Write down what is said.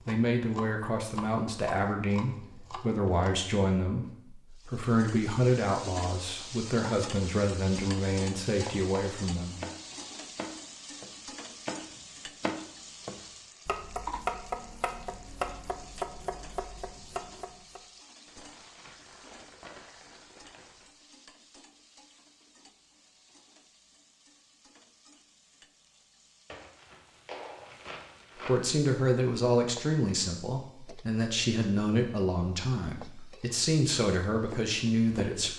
They made their way across the mountains to Aberdeen, where their wives joined them, preferring to be hunted outlaws with their husbands rather than to remain in safety away from them. For it seemed to her that it was all extremely simple, and that she had known it a long time. It seemed so to her because she knew that it